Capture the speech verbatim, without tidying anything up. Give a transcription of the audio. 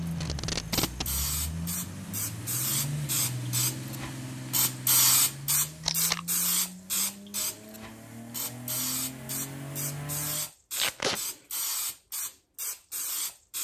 (no speech)